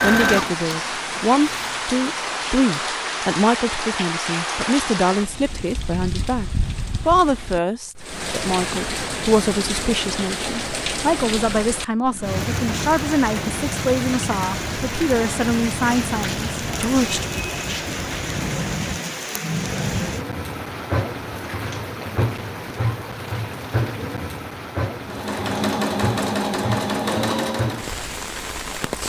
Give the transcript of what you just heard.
When they get to the 1, 2, 3, and Michael took his medicine, but Mr. Darling slipped his behind his back. "Father first," said Michael, who was of a suspicious nature. Michael was up by this time also, looking sharp as a knife with 6 blades and a saw, but Peter suddenly signed silence. "George!"